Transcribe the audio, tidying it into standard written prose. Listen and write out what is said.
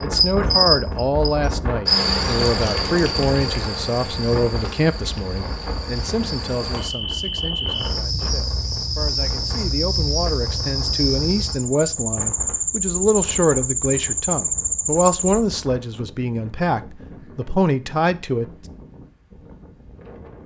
It snowed hard all last night. There were about 3 or 4 inches of soft snow over the camp this morning, and Simpson tells me some 6 inches outside the shed. As far as I can see, the open water extends to an east and west line, which is a little short of the glacier tongue. But whilst one of the sledges was being unpacked, the pony tied to it